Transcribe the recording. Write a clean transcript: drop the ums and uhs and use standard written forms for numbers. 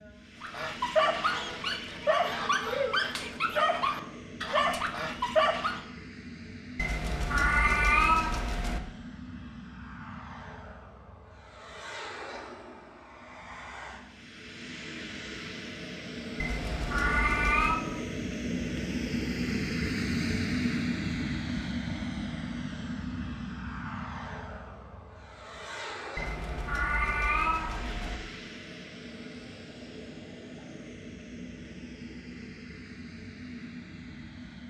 (no speech)